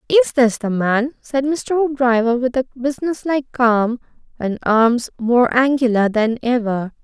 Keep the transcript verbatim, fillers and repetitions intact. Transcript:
"Is this the man?" said Mister Hoopdriver with a businesslike calm and arms more angular than ever.